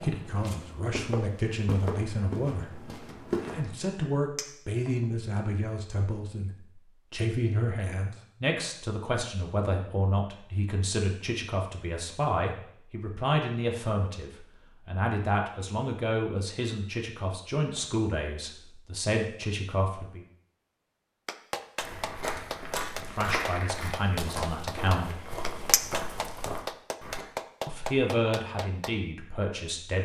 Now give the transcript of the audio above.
Kitty Collins rushed from the kitchen with a basin of water and set to work bathing Miss Abigail's temples and chafing her hands. Next to the question of whether or not he considered Chichikov to be a spy, he replied in the affirmative, and added that as long ago as his and Chichikov's joint school days, the said Chichikov would be thrashed by his companions on that account. He averred had indeed purchased dead